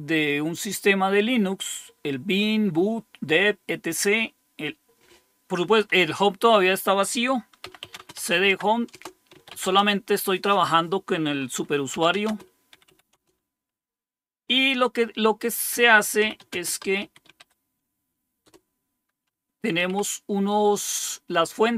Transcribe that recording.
de un sistema de Linux, el bin, boot, dev, etc. Por supuesto, el home todavía está vacío. cd home, solamente estoy trabajando con el superusuario. Y lo que se hace es que tenemos las fuentes.